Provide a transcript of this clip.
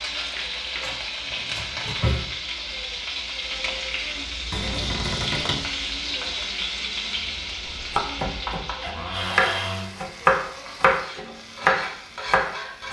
(no speech)